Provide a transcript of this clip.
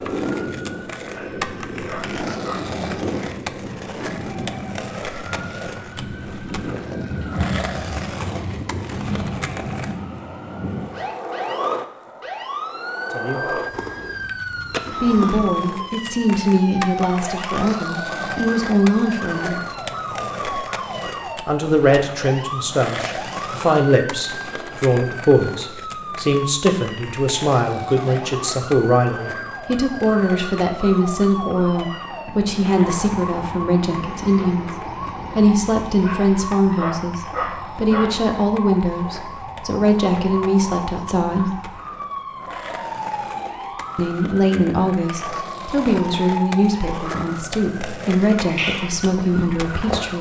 Being bored, it seemed to me it had lasted forever, and was going on forever. Under the red-trimmed moustache, the fine lips, drawn at the corners, seemed stiffened into a smile of good-natured subtle raillery. He took orders for that famous silk oil, which he had the secret of from Red Jacket's Indians, and he slept in friends' farmhouses, but he would shut all the windows, so Red Jacket and me slept outside. Late in August, Toby was reading the newspaper on the stoop, and Red Jacket was smoking under a peach tree.